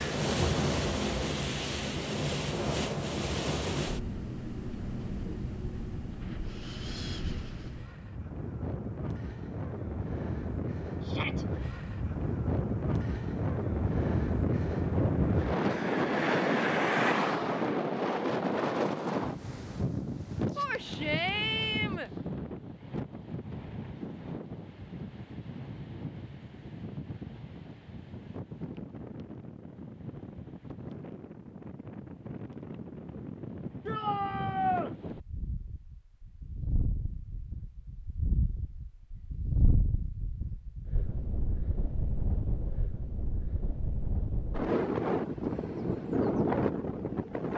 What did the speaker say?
(no speech)